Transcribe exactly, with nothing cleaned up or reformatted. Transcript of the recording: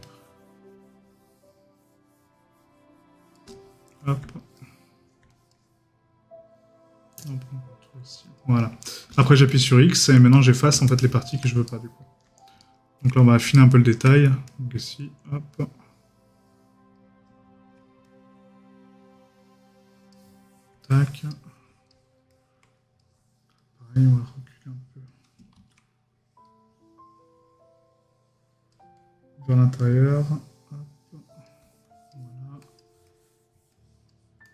Hop. Voilà. Après j'appuie sur X et maintenant j'efface en fait les parties que je veux pas du coup. Donc là on va affiner un peu le détail. Donc ici, hop. Tac. Pareil, on va reculer un peu vers l'intérieur.